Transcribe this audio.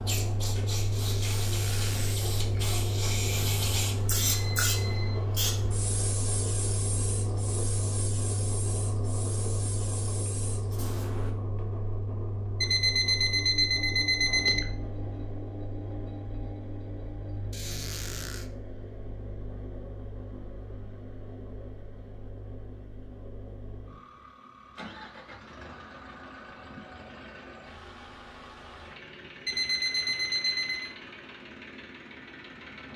(no speech)